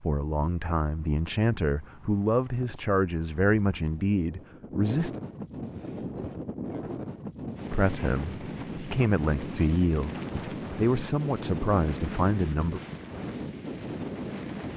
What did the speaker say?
For a long time the enchanter, who loved his charges very much indeed, resisted press him. He came at length to yield. They were somewhat surprised to find a number